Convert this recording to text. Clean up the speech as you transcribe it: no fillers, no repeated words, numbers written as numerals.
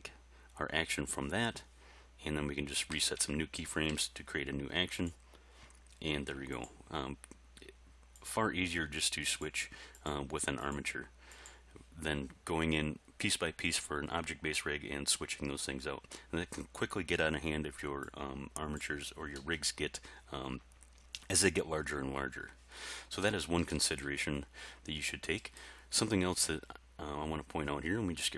our action from that, and then we can just reset some new keyframes to create a new action, and there we go. Far easier just to switch with an armature than going in piece by piece for an object-based rig and switching those things out. And that can quickly get out of hand if your armatures or your rigs get as they get larger and larger. So that is one consideration that you should take. Something else that I want to point out here, let me just get